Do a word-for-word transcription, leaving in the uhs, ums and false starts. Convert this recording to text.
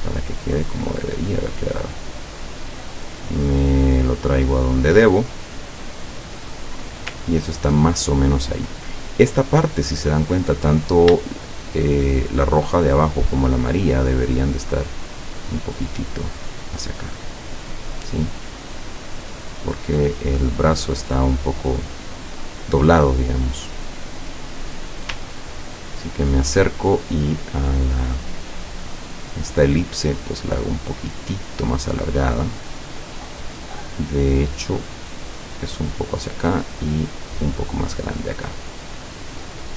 para que quede como debería haber quedado. Me lo traigo a donde debo y eso está más o menos ahí. Esta parte, si se dan cuenta, tanto eh, la roja de abajo como la amarilla deberían de estar un poquitito hacia acá, ¿sí? Porque el brazo está un poco doblado, digamos. Así que me acerco y a la, esta elipse pues la hago un poquitito más alargada. De hecho es un poco hacia acá y un poco más grande acá.